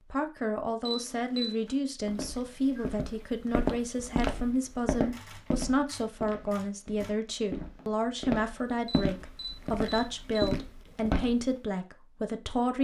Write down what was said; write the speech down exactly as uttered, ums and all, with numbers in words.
Parker, although sadly reduced and so feeble that he could not raise his head from his bosom, was not so far gone as the other two. A large hermaphrodite brick, of a Dutch build, and painted black, with a tawdry